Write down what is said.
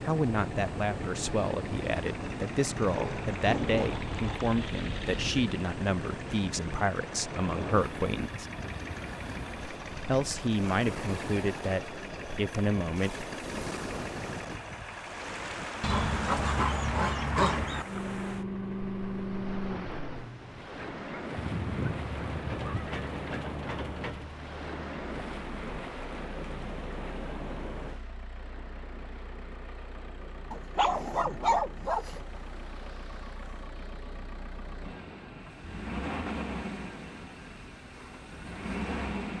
How would not that laughter swell if he added that this girl had that day informed him that she did not number thieves and pirates among her acquaintance. Else he might have concluded that, if in a moment